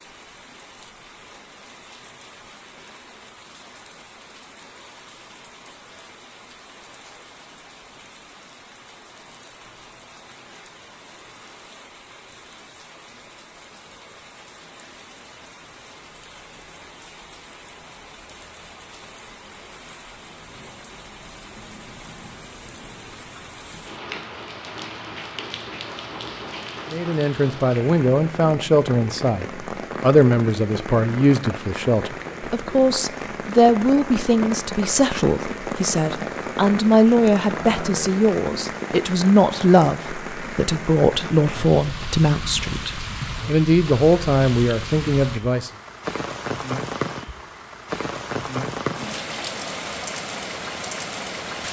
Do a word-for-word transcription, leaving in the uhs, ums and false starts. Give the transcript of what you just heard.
Made an entrance by the window and found shelter inside. Other members of his party used it for shelter. Of course, there will be things to be settled, he said, and my lawyer had better see yours. It was not love that had brought Lord Fawn to Mount Street. And indeed, the whole time we are thinking of devices.